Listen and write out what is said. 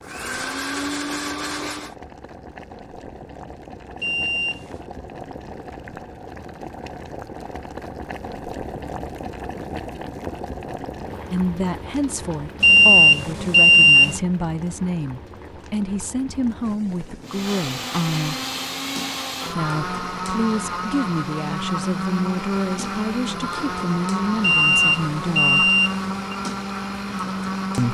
And that henceforth all were to recognize him by this name. And he sent him home with great honor. Now, please give me the ashes of the murderers. I wish to keep them in remembrance of my dog.